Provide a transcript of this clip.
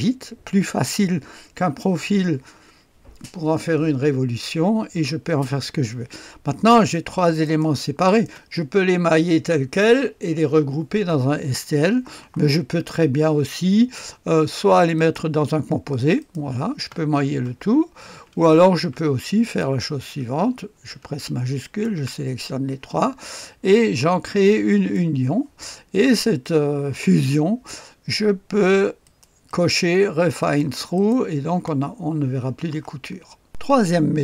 vite, plus facile qu'un profil pour en faire une révolution, et je peux en faire ce que je veux. Maintenant, j'ai 3 éléments séparés. Je peux les mailler tels quels et les regrouper dans un STL, mais je peux très bien aussi soit les mettre dans un composé, voilà, je peux mailler le tout, ou alors je peux aussi faire la chose suivante, je presse majuscule, je sélectionne les 3, et j'en crée une union, et cette fusion, je peux cocher Refine Through, et donc on ne verra plus les coutures. Troisième méthode.